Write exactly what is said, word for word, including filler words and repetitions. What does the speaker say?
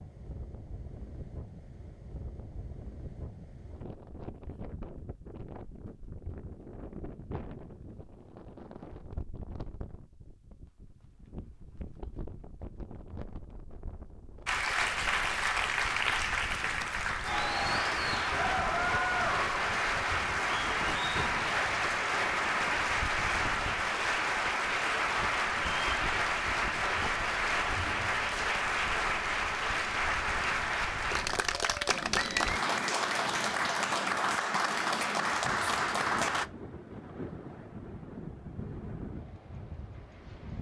(no speech)